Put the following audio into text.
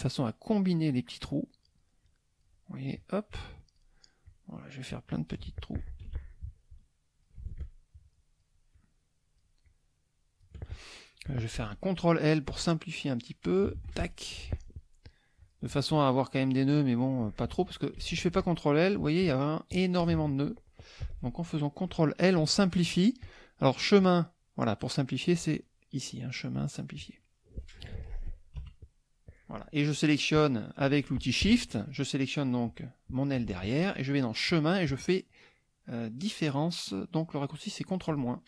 façon à combiner les petits trous. Vous voyez, hop. Voilà, je vais faire plein de petits trous. Je vais faire un CTRL L pour simplifier un petit peu. Tac. De façon à avoir quand même des nœuds, mais bon, pas trop, parce que si je fais pas CTRL L, vous voyez, il y a énormément de nœuds. Donc en faisant CTRL L, on simplifie. Alors chemin, voilà, pour simplifier, c'est ici, un chemin simplifié. Voilà, et je sélectionne avec l'outil Shift, je sélectionne donc mon aile derrière, et je vais dans chemin, et je fais différence, donc le raccourci c'est CTRL-.